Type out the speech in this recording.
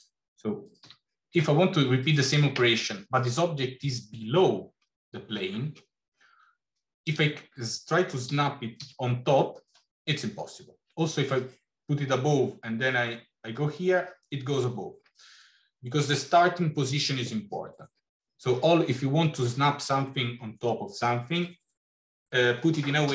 So if I want to repeat the same operation, but this object is below the plane, if I try to snap it on top, it's impossible. Also, if I put it above and then I go here, it goes above, because the starting position is important. So if you want to snap something on top of something, put it in a way